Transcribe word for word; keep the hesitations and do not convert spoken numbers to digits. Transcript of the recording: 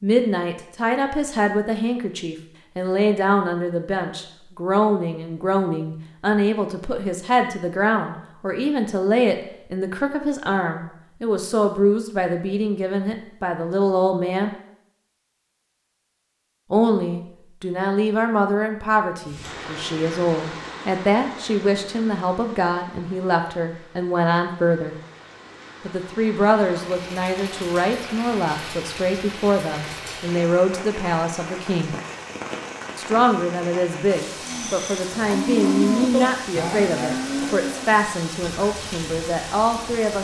Midnight tied up his head with a handkerchief and lay down under the bench, groaning and groaning, unable to put his head to the ground, or even to lay it in the crook of his arm. It was so bruised by the beating given it by the little old man. Only do not leave our mother in poverty, for she is old. At that she wished him the help of God, and he left her and went on further. But the three brothers looked neither to right nor left, but straight before them, and they rode to the palace of the king. Stronger than it is big, but for the time being you need not be afraid of it, for it's fastened to an oak chamber that all three of us